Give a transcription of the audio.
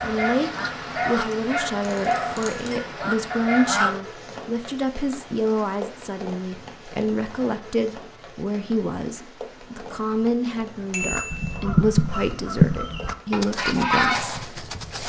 The lake with a little shudder, for it was growing chill, lifted up his yellow eyes suddenly, and recollected where he was. The common had grown dark, and was quite deserted. He looked in the glass.